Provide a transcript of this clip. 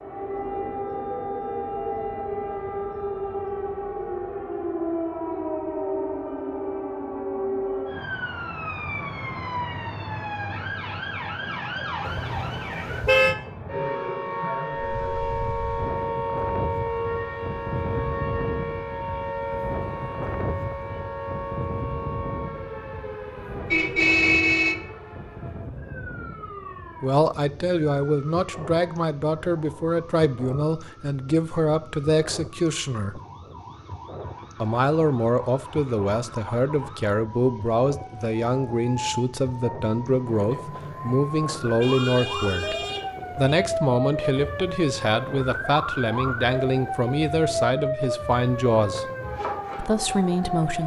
Well, I tell you, I will not drag my daughter before a tribunal and give her up to the executioner. A mile or more off to the west, a herd of caribou browsed the young green shoots of the tundra growth, moving slowly northward. The next moment he lifted his head with a fat lemming dangling from either side of his fine jaws. Thus remained motionless.